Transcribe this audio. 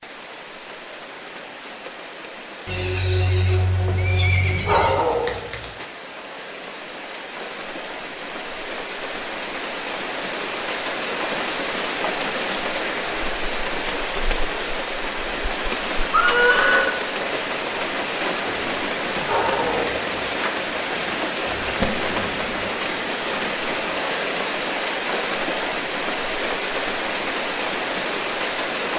(no speech)